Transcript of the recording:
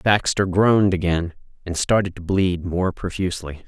Baxter groaned again and started to bleed more profusely.